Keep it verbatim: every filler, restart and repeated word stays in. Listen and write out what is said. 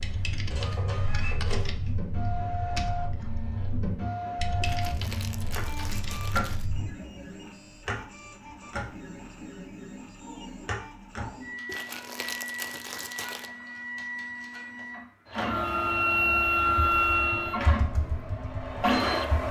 (no speech)